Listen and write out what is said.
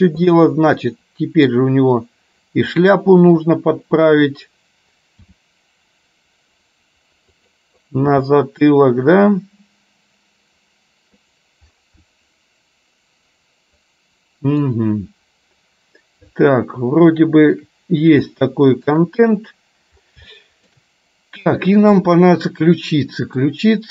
все дело, значит, теперь же у него и шляпу нужно подправить на затылок, да? Угу. Так, вроде бы есть такой контент. Так, и нам понадобятся ключицы.